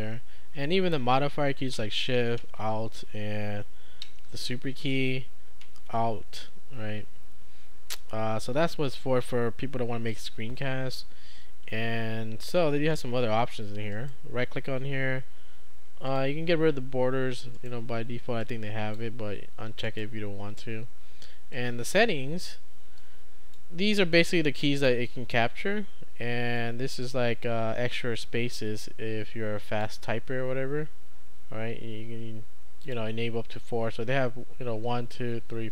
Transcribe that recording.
there. And even the modifier keys like Shift, Alt, and the super key, Alt, right? So that's what's for people that want to make screencasts. And so then you have some other options in here. Right click on here. You can get rid of the borders. You know, by default I think they have it, but uncheck it if you don't want to. And the settings, these are basically the keys that it can capture, and this is like extra spaces if you're a fast typer or whatever. Alright, you can, you know, enable up to 4. So they have, you know, 1, 2, 3,